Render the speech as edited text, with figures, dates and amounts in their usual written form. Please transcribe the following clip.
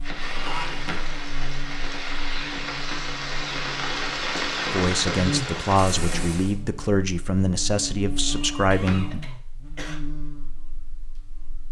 Voice against the clause which relieved the clergy from the necessity of subscribing